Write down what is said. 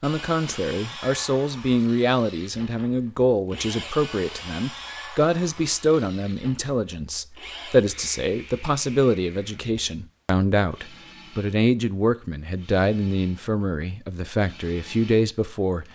On the contrary, our souls being realities and having a goal which is appropriate to them, God has bestowed on them intelligence, that is to say, the possibility of education. Found out, but an aged workman had died in the infirmary of the factory a few days before,